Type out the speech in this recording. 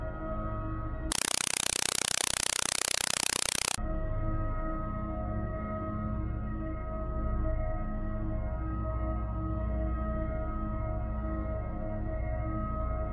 (no speech)